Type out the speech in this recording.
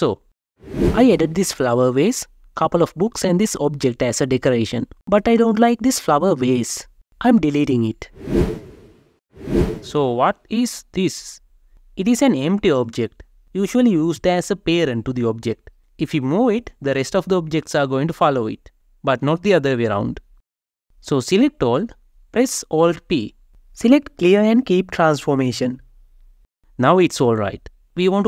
So I added this flower vase, couple of books and this object as a decoration. But I don't like this flower vase. I'm deleting it. So what is this? It is an empty object, usually used as a parent to the object. If you move it, the rest of the objects are going to follow it, but not the other way around. So select all, press Alt-P. Select clear and keep transformation. Now it's alright. We want